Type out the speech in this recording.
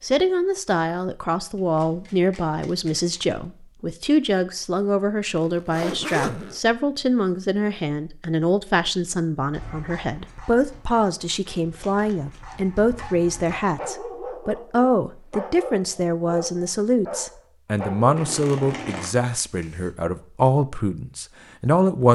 Sitting on the stile that crossed the wall nearby was Mrs. Joe, with 2 jugs slung over her shoulder by a strap, several tin mugs in her hand, and an old-fashioned sunbonnet on her head. Both paused as she came flying up, and both raised their hats. But oh, the difference there was in the salutes! And the monosyllable exasperated her out of all prudence, and all at once